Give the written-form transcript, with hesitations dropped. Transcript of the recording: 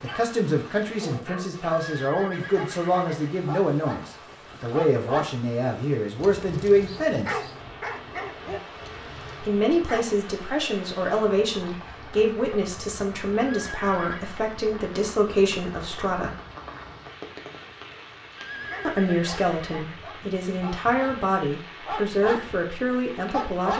The customs of countries and princes' palaces are only good so long as they give no annoyance. The way of washing they have here is worse than doing penance. In many places, depressions or elevation gave witness to some tremendous power affecting the dislocation of strata. Not a mere skeleton, it is an entire body preserved for a purely anthropological